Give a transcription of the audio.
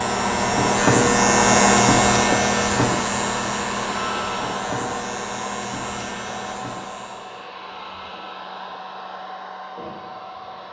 (no speech)